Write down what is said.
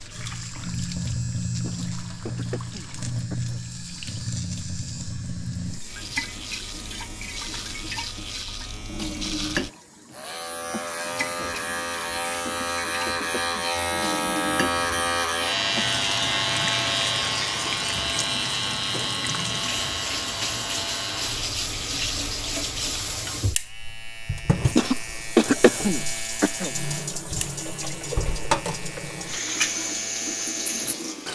(no speech)